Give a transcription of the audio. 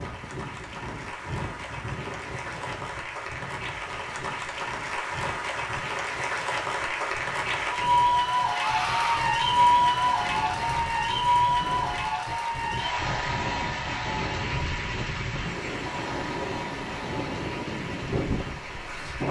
(no speech)